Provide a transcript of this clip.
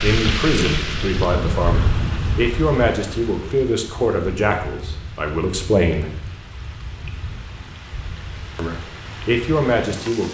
"In prison," replied the farmer. "If your majesty will clear this court of the jackals, I will explain." "If your majesty will